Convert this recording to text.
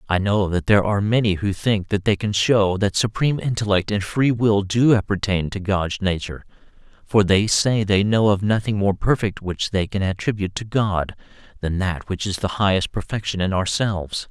I know that there are many who think that they can show that supreme intellect and free will do appertain to God's nature, for they say they know of nothing more perfect which they can attribute to God than that which is the highest perfection in ourselves.